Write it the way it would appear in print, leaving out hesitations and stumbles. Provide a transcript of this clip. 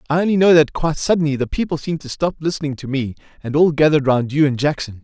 I only know that quite suddenly the people seemed to stop listening to me and all gathered round you and Jackson.